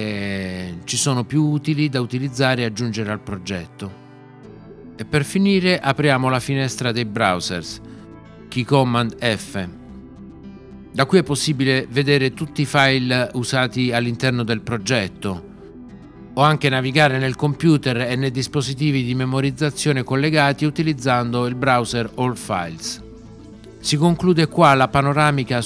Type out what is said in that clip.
ci sono più utili da utilizzare e aggiungere al progetto. E per finire apriamo la finestra dei browsers, key command F. Da qui è possibile vedere tutti i file usati all'interno del progetto, o anche navigare nel computer e nei dispositivi di memorizzazione collegati utilizzando il browser All Files. Si conclude qua la panoramica